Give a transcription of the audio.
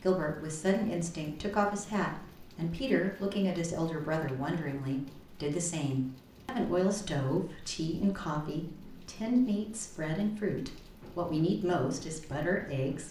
Gilbert, with sudden instinct, took off his hat, and Peter, looking at his elder brother wonderingly, did the same. "Have an oil stove, tea and coffee, tinned meats, bread and fruit. What we need most is butter, eggs,